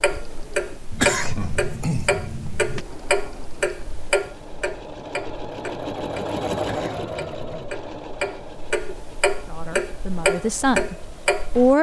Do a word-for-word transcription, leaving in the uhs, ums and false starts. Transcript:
Daughter, the mother, the son. Or